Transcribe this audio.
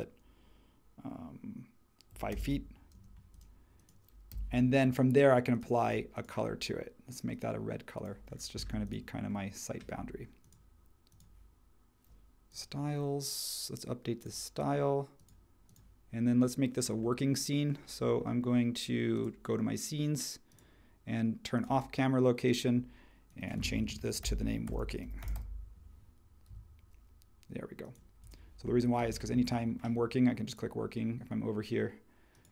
5 feet. And then from there, I can apply a color to it. Let's make that a red color. That's just going to be kind of my site boundary. Styles, let's update this style. And then let's make this a working scene. So I'm going to go to my scenes and turn off camera location and change this to the name working. There we go. So the reason why is because anytime I'm working, I can just click working. If I'm over here,